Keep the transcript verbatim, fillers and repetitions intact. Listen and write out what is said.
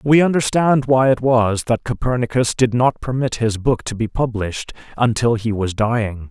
We understand why it was that Copernicus did not permit his book to be published until he was dying.